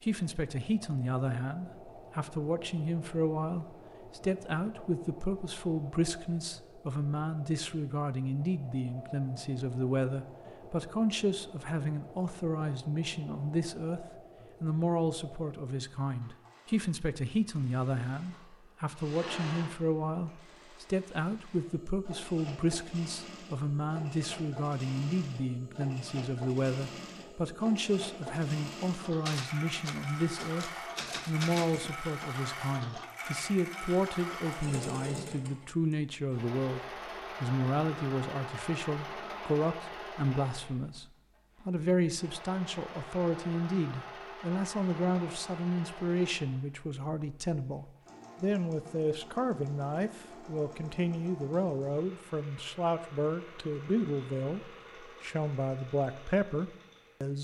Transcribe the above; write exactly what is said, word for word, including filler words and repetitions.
Chief Inspector Heat, on the other hand, after watching him for a while, stepped out with the purposeful briskness of a man disregarding indeed the inclemencies of the weather, but conscious of having an authorized mission on this earth and the moral support of his kind. Chief Inspector Heat, on the other hand, after watching him for a while, stepped out with the purposeful briskness of a man disregarding indeed the inclemencies of the weather, but conscious of having an authorized mission on this earth and the moral support of his kind. To see it thwarted opened his eyes to the true nature of the world. His morality was artificial, corrupt and blasphemous. Not a very substantial authority indeed, unless on the ground of sudden inspiration, which was hardly tenable. Then with this carving knife, we'll continue the railroad from Slouchburg to Doodleville, shown by the black pepper.